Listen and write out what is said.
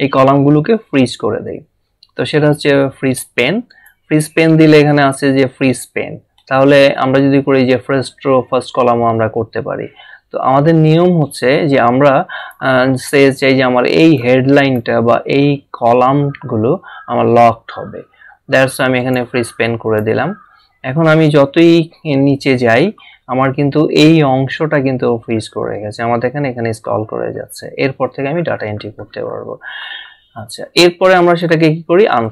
এই কলামগুলোকে ফ্রিজ করে দেই। তো সেটা হচ্ছে ফ্রিজ পেন দিলে এখানে আছে যে ফ্রিজ পেন। তাহলে আমরা যদি করি যে ফার্স্ট রো ফার্স্ট কলামও আমরা করতে পারি। তো আমাদের নিয়ম হচ্ছে যে আমরা চাই যে আমার এই হেডলাইনটা বা এই কলামগুলো আমার লকড হবে। দ্যাটস আমি এখানে ফ্রিজ পেন করে দিলাম। এখন আমি যতই নিচে যাই আমার কিন্তু এই অংশটা কিন্তু ফ্রিজ করে রেখেছে। আমাদের এখানে স্ক্রল করে যাচ্ছে। এরপর থেকে আমি ডাটা এন্ট্রি করতে পারবো। আচ্ছা, এরপরে আমরা সেটাকে কি করি,